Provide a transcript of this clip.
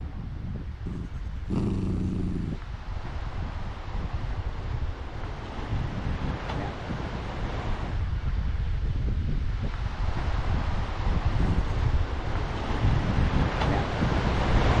(no speech)